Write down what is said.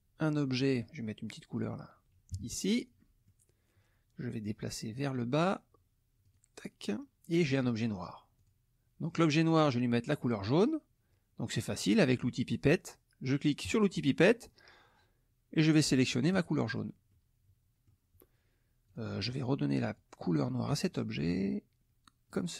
un objet, je vais mettre une petite couleur là, ici, je vais déplacer vers le bas, tac, et j'ai un objet noir. Donc l'objet noir, je vais lui mettre la couleur jaune, donc c'est facile, avec l'outil pipette, je clique sur l'outil pipette, et je vais sélectionner ma couleur jaune. Je vais redonner la couleur noire à cet objet, comme ceci.